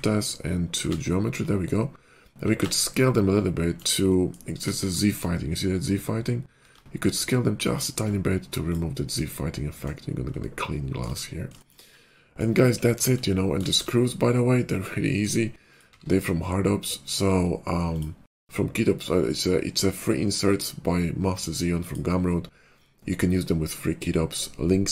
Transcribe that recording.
test and to geometry. There we go. And we could scale them a little bit to, it's just a Z fighting. You see that Z fighting? You could scale them just a tiny bit to remove that Z fighting effect. You're gonna clean glass here. And guys, that's it, you know. And the screws, by the way, they're really easy. They're from Hardops. So from Kitops, it's a free inserts by Master Xeon from Gumroad. You can use them with free Kitops. Links